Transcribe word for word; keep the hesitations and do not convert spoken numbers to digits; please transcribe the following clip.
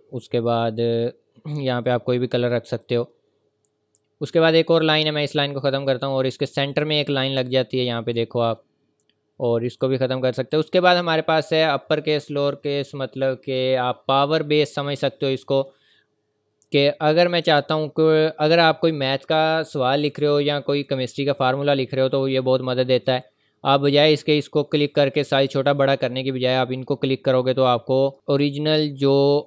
उसके बाद यहाँ पे आप कोई भी कलर रख सकते हो। उसके बाद एक और लाइन है, मैं इस लाइन को ख़त्म करता हूँ और इसके सेंटर में एक लाइन लग जाती है, यहाँ पे देखो आप, और इसको भी ख़त्म कर सकते हो। उसके बाद हमारे पास है अपर केस लोअर केस, मतलब कि आप पावर बेस समझ सकते हो इसको, कि अगर मैं चाहता हूँ कि अगर आप कोई मैथ का सवाल लिख रहे हो या कोई केमिस्ट्री का फार्मूला लिख रहे हो तो ये बहुत मदद देता है। आप बजाय इसके इसको क्लिक करके साइज छोटा बड़ा करने की बजाय आप इनको क्लिक करोगे तो आपको ओरिजिनल जो